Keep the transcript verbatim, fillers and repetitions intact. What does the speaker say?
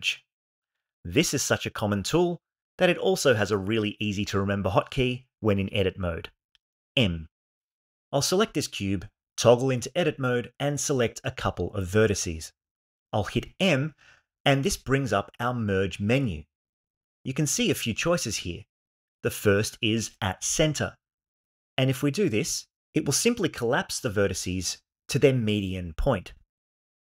This is such a common tool that it also has a really easy to remember hotkey when in edit mode, M. I'll select this cube, toggle into edit mode, and select a couple of vertices. I'll hit M, and this brings up our merge menu. You can see a few choices here. The first is at center. And if we do this, it will simply collapse the vertices to their median point.